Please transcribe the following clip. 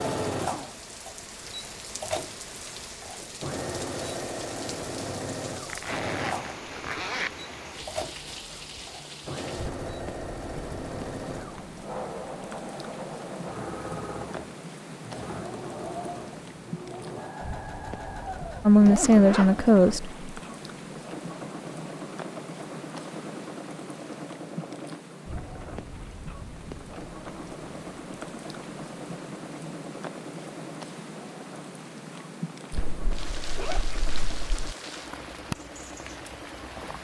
Among the sailors on the coast.